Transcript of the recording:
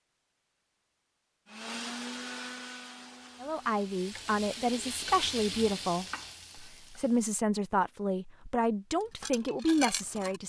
Yellow ivy on it that is especially beautiful," said Mrs. Senser thoughtfully, "but I don't think it will be necessary to